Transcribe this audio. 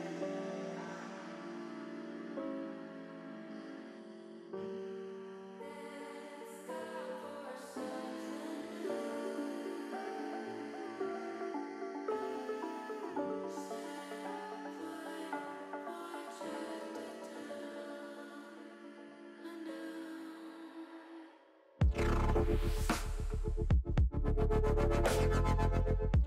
(no speech)